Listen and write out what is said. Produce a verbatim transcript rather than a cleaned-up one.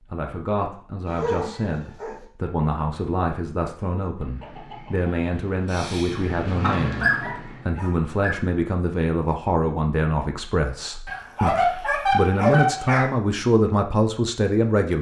And I forgot, as I have just said, that when the house of life is thus thrown open, there may enter in that for which we have no name, and human flesh may become the veil of a horror one dare not express. But in a minute's time I was sure that my pulse was steady and regular.